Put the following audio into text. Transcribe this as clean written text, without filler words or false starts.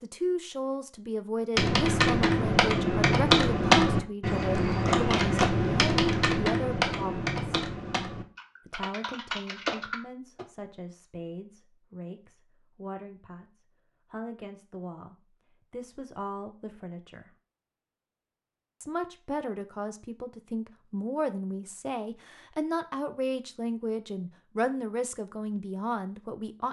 The two shoals to be avoided in this form of language are directly opposed to each other. The one is priority, the other prominence. The tower contains implements such as spades, rakes, watering pots, hung against the wall. This was all the furniture. It's much better to cause people to think more than we say, and not outrage language and run the risk of going beyond what we ought